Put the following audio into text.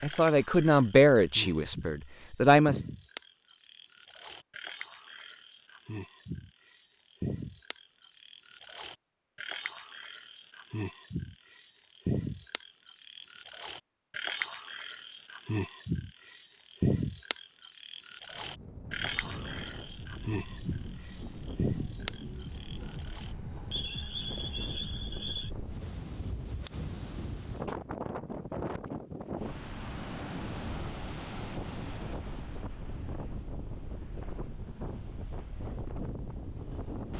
"I thought I could not bear it," she whispered, "that I must—"